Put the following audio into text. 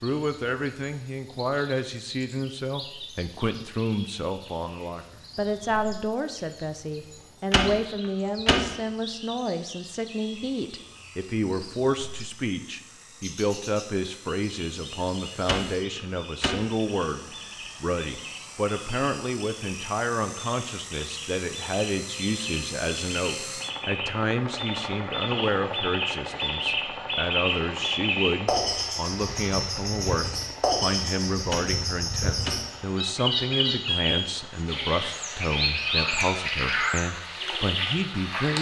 Through with everything? He inquired as he seated himself, and Quentin threw himself on the locker. But it's out of doors, said Bessie, and away from the endless noise and sickening heat. If he were forced to speech, he built up his phrases upon the foundation of a single word, ruddy, but apparently with entire unconsciousness that it had its uses as an oath. At times he seemed unaware of her existence. At others she would, on looking up from her work, find him regarding her intently. There was something in the glance and the brusque tone that puzzled her, but he'd be very